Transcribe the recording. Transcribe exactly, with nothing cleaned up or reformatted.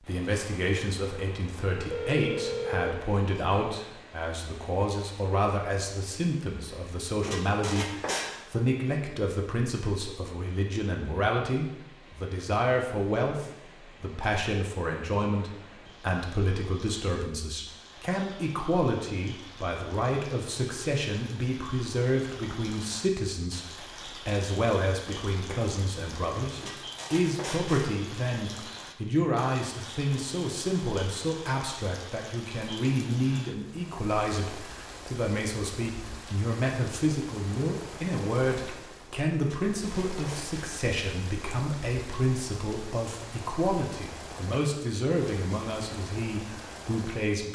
The investigations of eighteen thirty-eight had pointed out as the causes, or rather as the symptoms of the social malady, the neglect of the principles of religion and morality, the desire for wealth, the passion for enjoyment, and political disturbances. Can equality by the right of succession be preserved between citizens as well as between cousins and brothers? Is property then, in your eyes, a thing so simple and so abstract that you can really need and equalize it, if I may so speak, in your metaphysical world? In a word, can the principle of succession become a principle of equality? The most deserving among us is he who plays